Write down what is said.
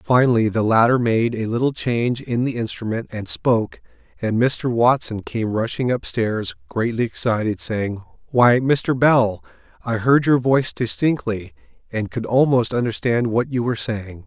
Finally, the latter made a little change in the instrument and spoke, and Mr. Watson came rushing upstairs, greatly excited, saying, "Why, Mr. Bell, I heard your voice distinctly, and could almost understand what you were saying."